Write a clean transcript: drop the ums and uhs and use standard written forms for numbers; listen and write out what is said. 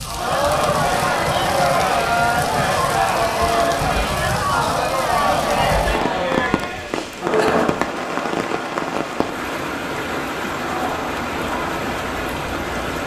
(no speech)